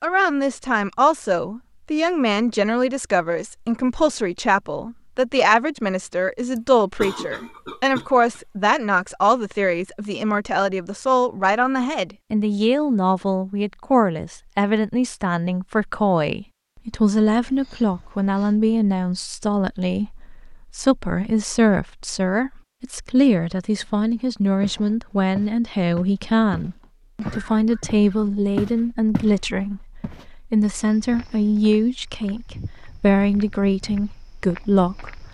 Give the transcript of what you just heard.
Around this time also, the young man generally discovers, in compulsory chapel, that the average minister is a dull preacher. And of course, that knocks all the theories of the immortality of the soul right on the head. In the Yale novel, we had Corliss evidently standing for coy. It was 11 o'clock when Allenby announced stolidly, "Supper is served, sir." It's clear that he's finding his nourishment when and how he can. To find a table laden and glittering. In the center, a huge cake bearing the greeting, "Good luck."